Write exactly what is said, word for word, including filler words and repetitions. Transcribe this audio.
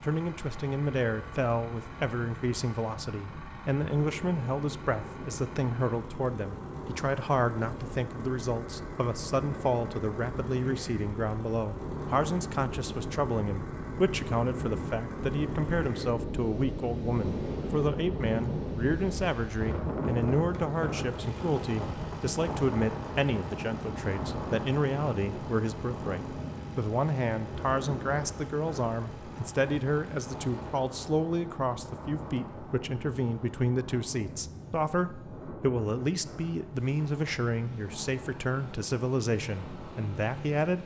Turning and twisting in midair, it fell with ever-increasing velocity, and the Englishman held his breath as the thing hurtled toward them. He tried hard not to think of the results of a sudden fall to the rapidly receding ground below. Tarzan's conscience was troubling him, which accounted for the fact that he had compared himself to a weak old woman. For the ape-man, reared in savagery and inured to hardships and cruelty, disliked to admit any of the gentle traits that in reality were his birthright. With one hand, Tarzan grasped the girl's arm and steadied her as the two crawled slowly across the few feet which intervened between the two seats. "Offer, it will at least be the means of assuring your safe return to civilization. And that," he added,